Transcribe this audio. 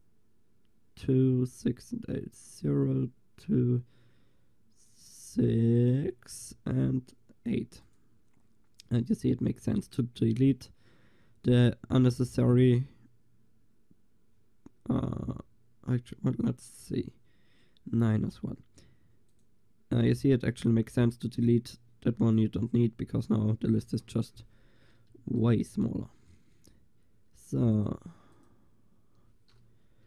2, 6 and 8, 0, 2, 6 and 8. And you see it makes sense to delete the unnecessary let's see, 9 as well. You see it actually makes sense to delete that one you don't need, because now the list is just way smaller. So